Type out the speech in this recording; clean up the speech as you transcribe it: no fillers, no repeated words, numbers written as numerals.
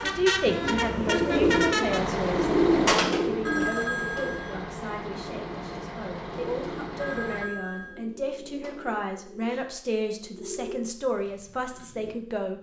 Do you think we have more beautiful dinosaurs than humans, giving the old hook-like saggy shape that she described? They all hopped over Marianne, and deaf to her cries, ran upstairs to the second story as fast as they could go.